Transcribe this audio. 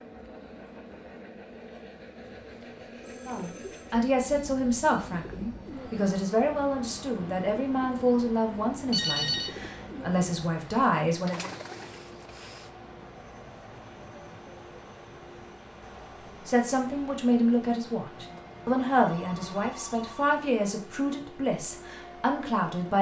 And he has said so himself, frankly, because it is very well understood that every man falls in love once in his life, unless his wife dies when it... Said something which made him look at his watch. Alvan Hervey and his wife spent 5 years of prudent bliss, unclouded by